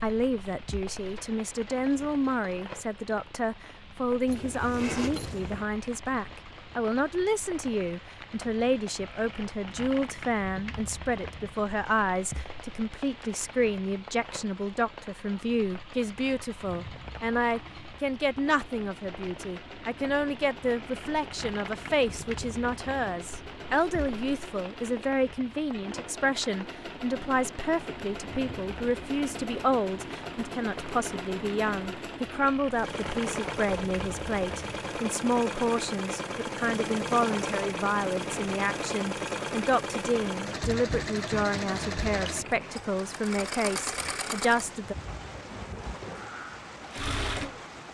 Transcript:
"I leave that duty to Mr. Denzil Murray," said the doctor, folding his arms neatly behind his back. "I will not listen to you." And her ladyship opened her jewelled fan and spread it before her eyes to completely screen the objectionable doctor from view. "She's beautiful, and I can get nothing of her beauty. I can only get the reflection of a face which is not hers." Elderly youthful is a very convenient expression, and applies perfectly to people who refuse to be old and cannot possibly be young. He crumbled up the piece of bread near his plate, in small portions with a kind of involuntary violence in the action, and Dr. Dean, deliberately drawing out a pair of spectacles from their case, adjusted them